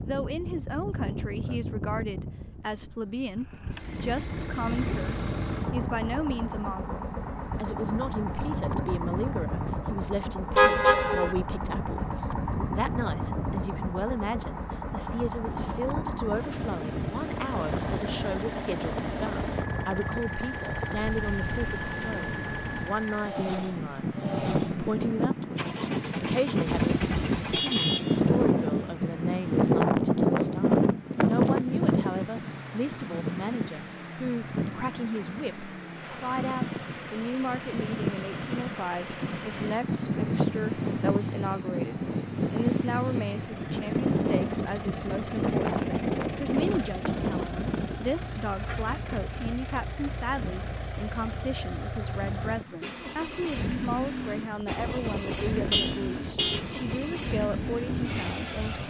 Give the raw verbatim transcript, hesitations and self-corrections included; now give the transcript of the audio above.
Though in his own country he is regarded as plebeian, just a common cur, he is by no means a mongrel. As it was not in Peter to be a malingerer, he was left in peace while we picked apples. That night, as you can well imagine, the theatre was filled to overflowing one hour before the show was scheduled to start. I recall Peter standing on the pulpit stone one night ere moonrise and pointing them out to us, occasionally having a fancy opinion of the story girl over the name of some particular star. No one knew it, however, least of all the manager, who, cracking his whip, cried out, "The Newmarket meeting in eighteen oh five was the next fixture that was inaugurated, and this now remains with the Champion Stakes as its most important thing." With many judges, however, this dog's black coat handicaps him sadly in competition with his red brethren. Cassie was the smallest greyhound that ever won the League of the Rouge. She drew the scale at forty-two pounds and was